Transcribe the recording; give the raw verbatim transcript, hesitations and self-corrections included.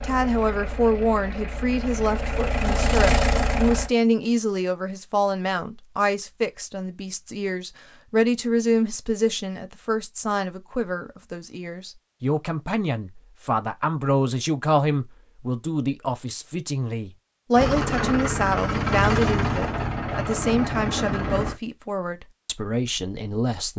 Tad, however, forewarned, had freed his left foot from the stirrup, and was standing easily over his fallen mount, eyes fixed on the beast's ears, ready to resume his position at the first sign of a quiver of those ears. "Your companion, Father Ambrose, as you call him, will do the office fittingly." Lightly touching the saddle, he bounded into it, at the same time shoving both feet forward. Inspiration in less than